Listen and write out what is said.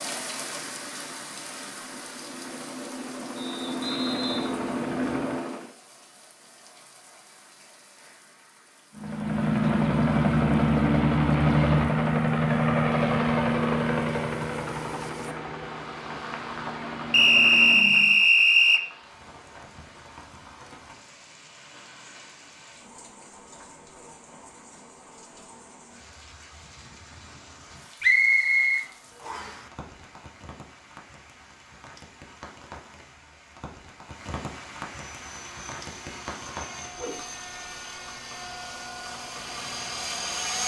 (no speech)